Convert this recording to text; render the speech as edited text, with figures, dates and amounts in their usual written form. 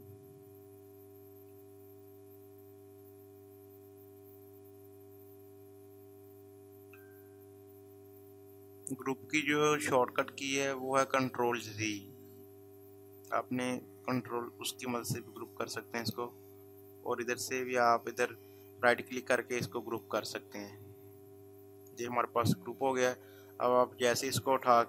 Group की जो shortcut की है वो है Ctrl+Z। आपने कंट्रोल उसकी मदद से भी ग्रुप कर सकते हैं इसको, और इधर से भी आप इधर राइट क्लिक करके इसको ग्रुप कर सकते हैं। ये हमारे पास ग्रुप हो गया। अब आप जैसे इसको उठा